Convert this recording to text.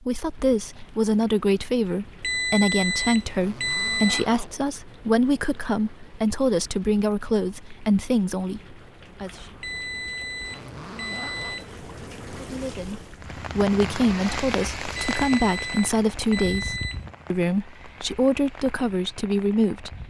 We thought this was another great favor, and again thanked her, and she asked us when we could come and told us to bring our clothes and things only, as she could live in. When we came and told us to come back inside of 2 days. The room, she ordered the covers to be removed